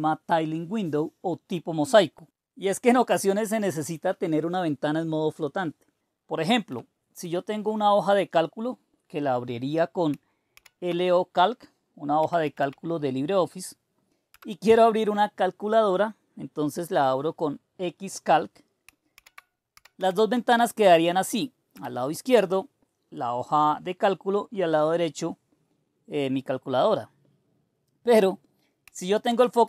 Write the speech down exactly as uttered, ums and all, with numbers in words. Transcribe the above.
Tiling Window o tipo mosaico. Y es que en ocasiones se necesita tener una ventana en modo flotante. Por ejemplo, si yo tengo una hoja de cálculo que la abriría con L O Calc, una hoja de cálculo de LibreOffice, y quiero abrir una calculadora, entonces la abro con Xcalc. Las dos ventanas quedarían así: al lado izquierdo la hoja de cálculo y al lado derecho eh, mi calculadora. Pero si yo tengo el foco